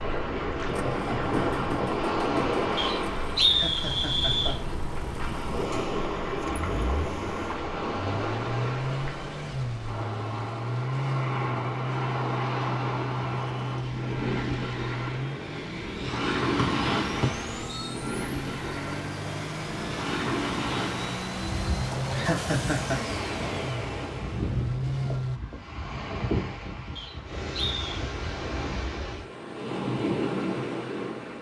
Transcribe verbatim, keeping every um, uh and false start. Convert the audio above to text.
(no speech)